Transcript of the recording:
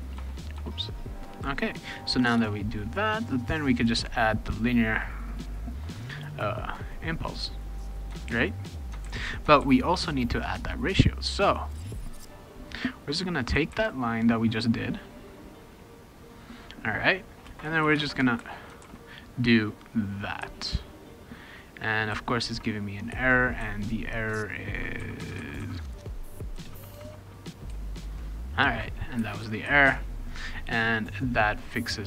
Oops. Okay, so now that we do that, then we can just add the linear impulse, right? But we also need to add that ratio. So we're just gonna take that line that we just did, alright, and then we're just gonna do that. And of course it's giving me an error, and the error is alright, and that was the error, and that fixes